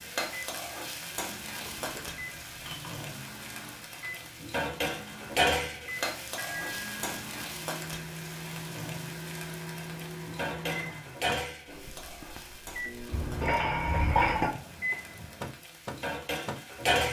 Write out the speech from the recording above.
(no speech)